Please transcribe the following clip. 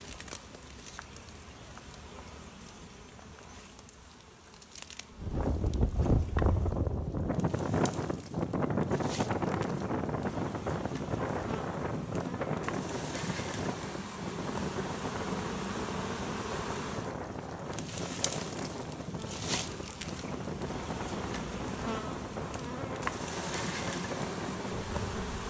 (no speech)